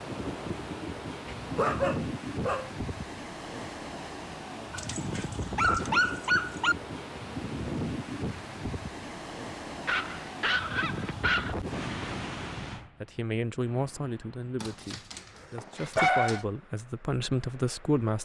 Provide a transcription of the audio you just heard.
That he may enjoy more solitude and liberty is justifiable as the punishment of the schoolmaster